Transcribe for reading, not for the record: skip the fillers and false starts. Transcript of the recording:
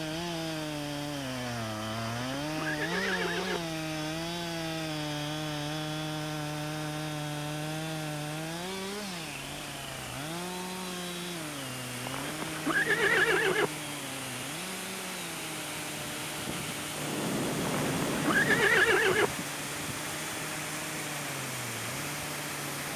(no speech)